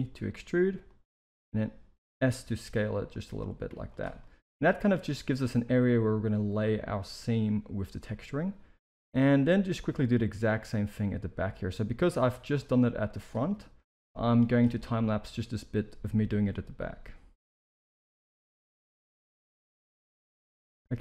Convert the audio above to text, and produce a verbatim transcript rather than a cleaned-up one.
to extrude, and then S to scale it just a little bit like that. And that kind of just gives us an area where we're going to lay our seam with the texturing. And then just quickly do the exact same thing at the back here. So because I've just done it at the front, I'm going to time lapse just this bit of me doing it at the back.